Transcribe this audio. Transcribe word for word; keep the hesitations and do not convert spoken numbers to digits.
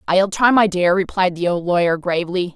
"I'll try my dare," replied the old lawyer gravely.